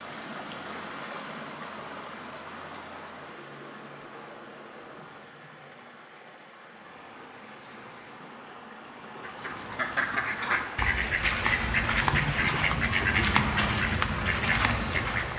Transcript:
(no speech)